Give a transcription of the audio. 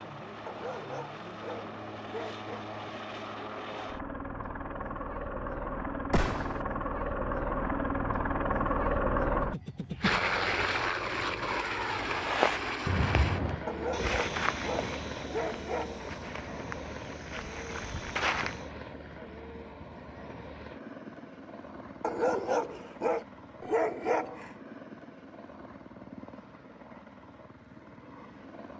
(no speech)